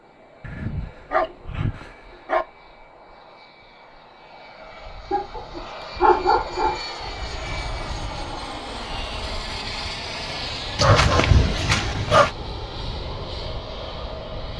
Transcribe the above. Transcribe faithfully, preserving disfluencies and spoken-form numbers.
(no speech)